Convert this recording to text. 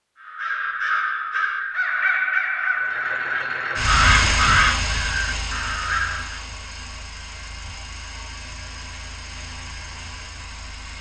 (no speech)